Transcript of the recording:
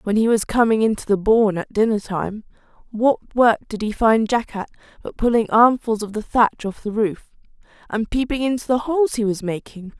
when he was coming into the Bourne at dinner-time, what work did he find Jack at but pulling armfuls of the thatch off the roof, and peeping into the holes he was making,